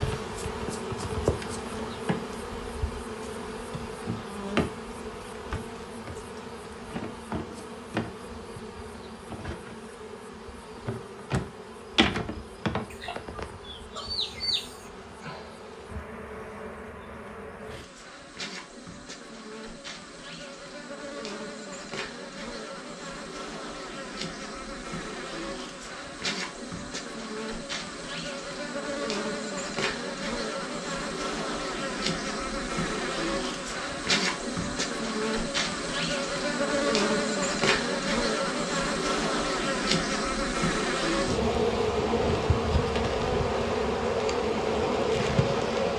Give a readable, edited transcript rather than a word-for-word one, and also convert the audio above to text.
(no speech)